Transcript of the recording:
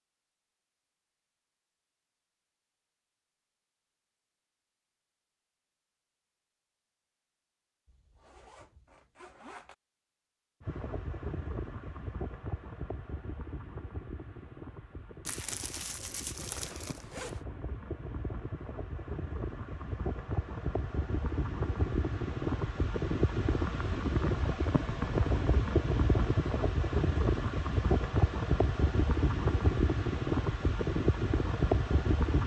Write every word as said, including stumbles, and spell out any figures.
(no speech)